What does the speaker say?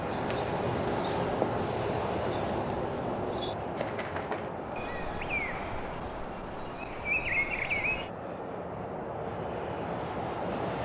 (no speech)